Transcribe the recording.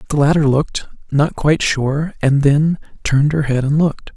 The latter looked, not quite sure, and then turned her head and looked.